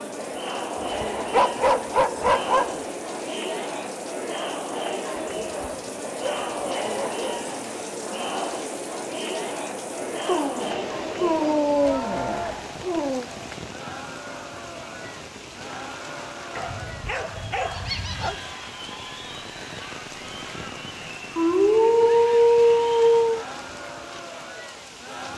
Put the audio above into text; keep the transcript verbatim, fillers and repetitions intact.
(no speech)